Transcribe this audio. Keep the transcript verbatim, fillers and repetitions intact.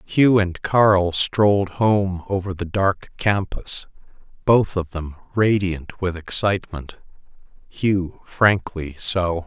Hugh and Carl strolled home over the dark campus, both of them radiant with excitement. Hugh frankly so.